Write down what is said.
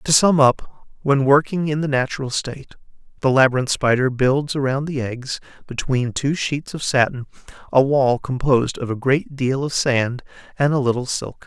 To sum up, when working in the natural state, the labyrinth spider builds around the eggs, between 2 sheets of satin, a wall composed of a great deal of sand and a little silk.